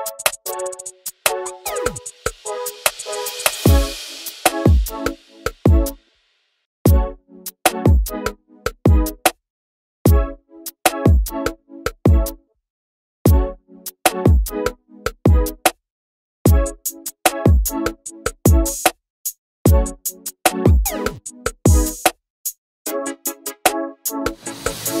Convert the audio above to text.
(no speech)